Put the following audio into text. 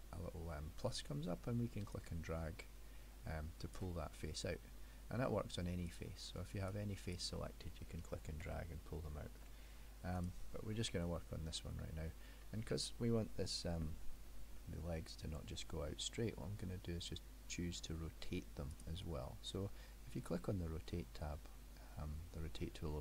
a little plus comes up, and we can click and drag to pull that face out. And that works on any face, so if you have any face selected, you can click and drag and pull them out. But we're just going to work on this one right now, and because we want this the legs to not just go out straight, what I'm going to do is just choose to rotate them as well. So if you click on the rotate tab, the rotate tool